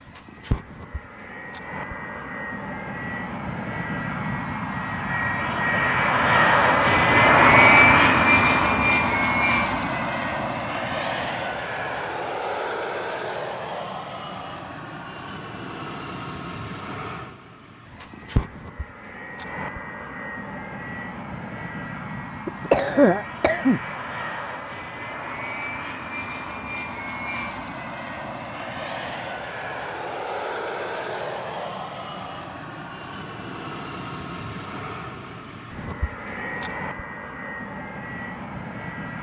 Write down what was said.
(no speech)